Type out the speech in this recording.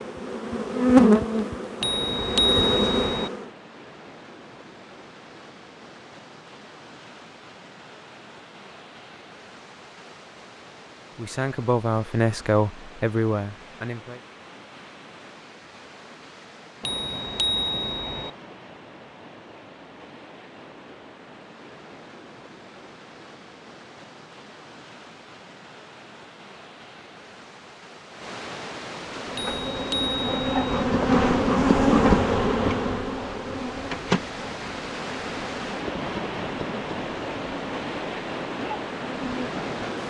We sank above our finnesko everywhere, and in place.